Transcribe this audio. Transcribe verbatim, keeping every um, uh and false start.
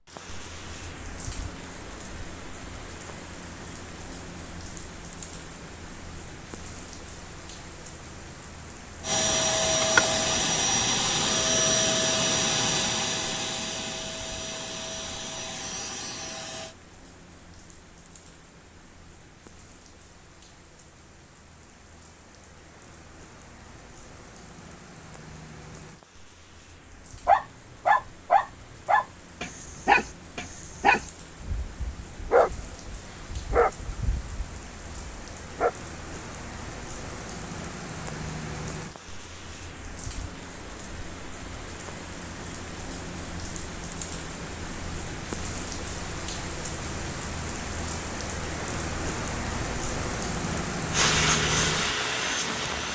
(no speech)